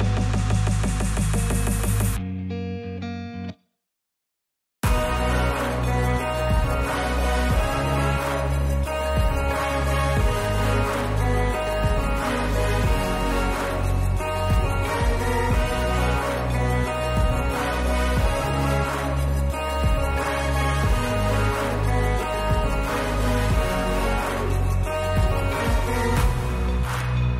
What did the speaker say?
(no speech)